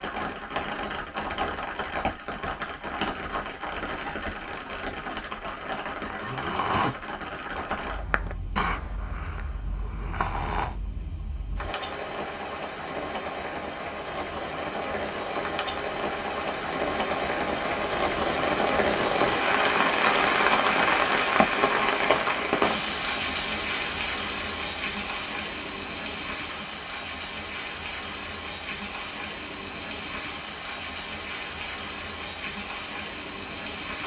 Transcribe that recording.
(no speech)